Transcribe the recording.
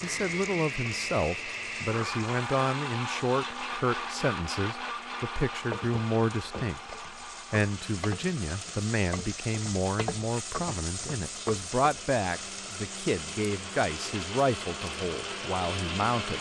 He said little of himself, but as he went on in short, curt sentences, the picture grew more distinct, and to Virginia, the man became more and more prominent in it. Was brought back, the kid gave Geiss his rifle to hold while he mounted.